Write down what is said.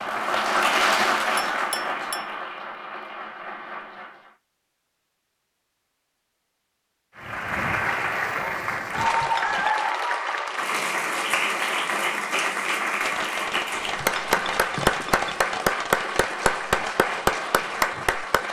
(no speech)